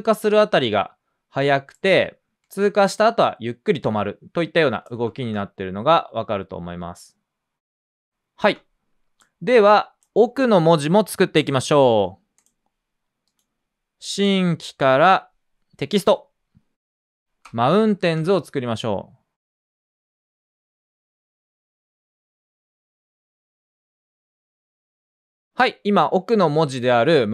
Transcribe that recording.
過するあたりが速くて、通過した後はゆっくり止まるといったような動きになっているのがわかると思います。はい。では、奥の文字も作っていきましょう。新規からテキスト。マウンテンズを作りましょう。はい、今、奥の文字である